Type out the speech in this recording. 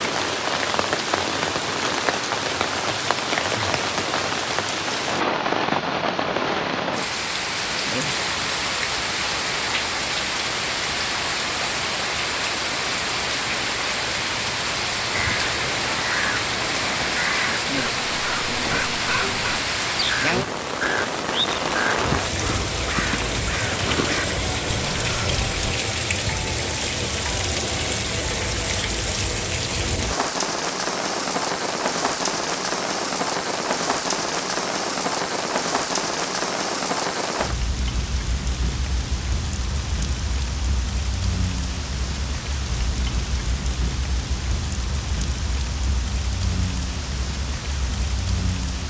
(no speech)